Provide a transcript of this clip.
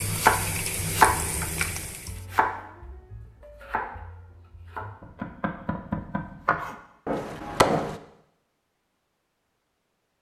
(no speech)